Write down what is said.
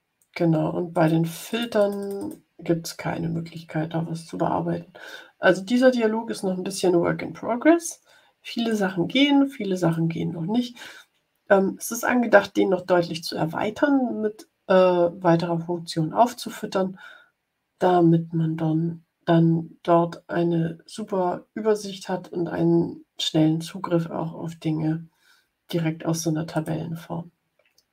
Genau, und bei den Filtern gibt's keine Möglichkeit, da was zu bearbeiten. Also, dieser Dialog ist noch 'n bisschen Work in Progress. Viele Sachen gehen noch nicht. Es ist angedacht, den noch deutlich zu erweitern, mit, weiterer Funktion aufzufüttern, damit man dann dort eine super Übersicht hat und einen schnellen Zugriff auch auf Dinge direkt aus so 'ner Tabellenform.